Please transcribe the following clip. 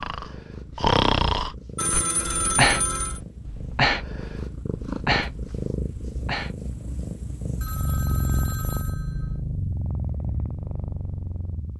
(no speech)